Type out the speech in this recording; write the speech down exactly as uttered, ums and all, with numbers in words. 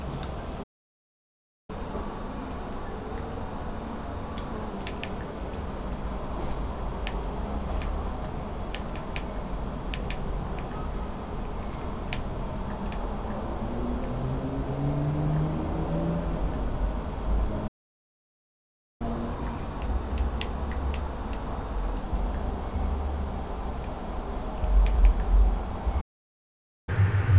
(no speech)